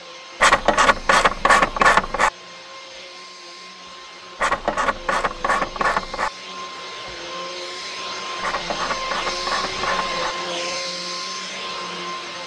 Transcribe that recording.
(no speech)